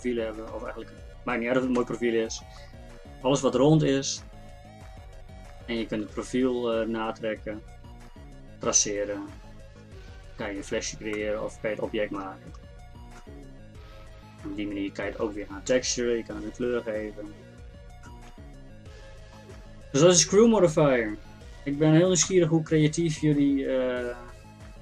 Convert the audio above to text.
profielen hebben, of eigenlijk maakt niet uit of het een mooi profiel is. Alles wat rond is. En je kunt het profiel natrekken, traceren. Kan je een flesje creëren of kan je het object maken. Op die manier kan je het ook weer gaan texturen, je kan het een kleur geven. Dus dat is Crew Modifier. Ik ben heel nieuwsgierig hoe creatief jullie